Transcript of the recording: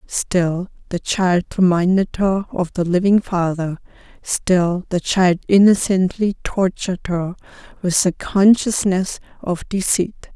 Still, the child reminded her of the living father. Still, the child innocently tortured her with the consciousness of deceit.